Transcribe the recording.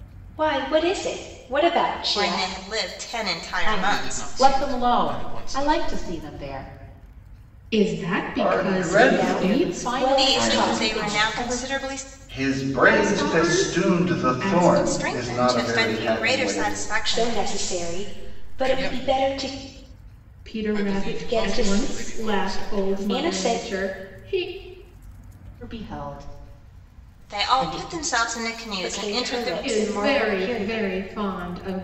Why, what is it? What about, Chef? Where Nick lived 10 entire months. Let them alone. I like to see them there. Is that because these means they were now considerably... His brains festooned the thorn is not a very happy satisfaction. So necessary, but it would be better to... Peter Rabbit gets to once laughed old Mother Nature. He beheld. They all put themselves in the canoes and entered the... Is very, very fond of